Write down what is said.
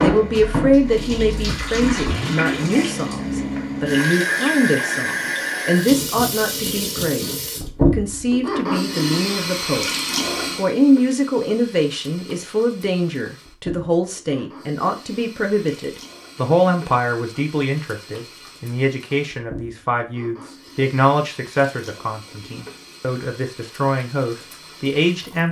They will be afraid that he may be praising not new songs, but a new kind of song, and this ought not to be praised, or conceived to be the meaning of the poet. For any musical innovation is full of danger to the whole state, and ought to be prohibited. The whole empire was deeply interested in the education of these 5 youths, the acknowledged successors of Constantine. Though of this destroying host, the aged